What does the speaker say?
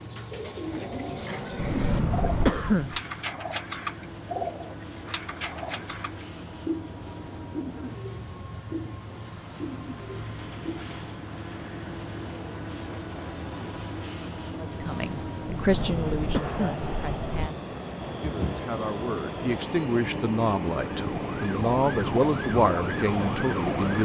Was coming. The Christian illusion says Christ has Gibbons had our word. He extinguished the knob light. And the knob, as well as the wire, became totally invisible.